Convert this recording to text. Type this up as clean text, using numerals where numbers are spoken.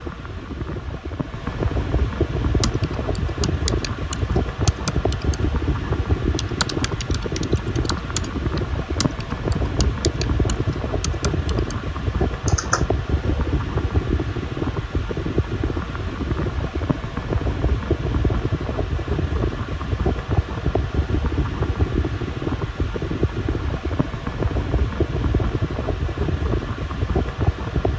(no speech)